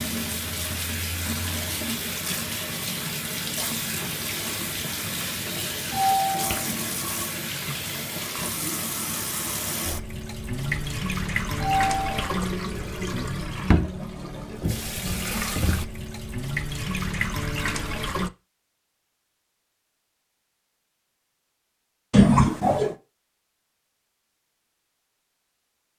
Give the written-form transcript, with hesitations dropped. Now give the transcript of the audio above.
(no speech)